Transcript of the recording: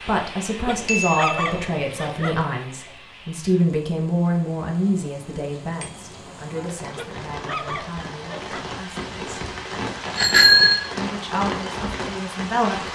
But a suppressed resolve would betray itself in the eyes, and Stephen became more and more uneasy as the day advanced, under the sense that Maggie was entirely pacifist, in which Albus was enveloped